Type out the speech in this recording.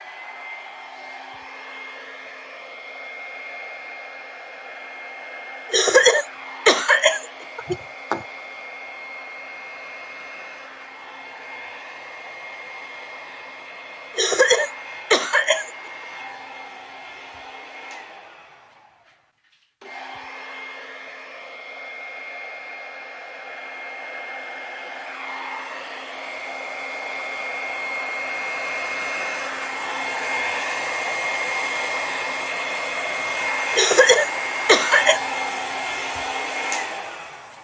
(no speech)